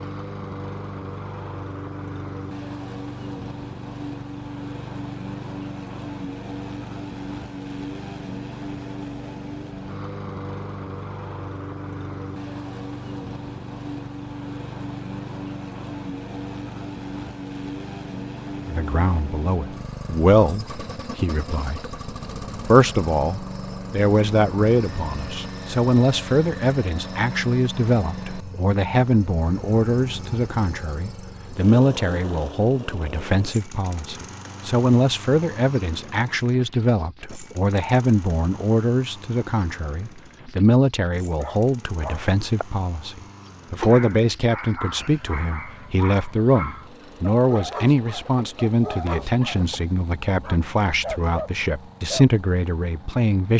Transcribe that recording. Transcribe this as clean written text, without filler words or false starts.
The ground below it. "Well," he replied, "first of all, there was that raid upon us." So unless further evidence actually is developed, or the heaven-born orders to the contrary, the military will hold to a defensive policy. So unless further evidence actually is developed, or the heaven-born orders to the contrary, the military will hold to a defensive policy. Before the base captain could speak to him, he left the room, nor was any response given to the attention signal the captain flashed throughout the ship. Disintegrator ray playing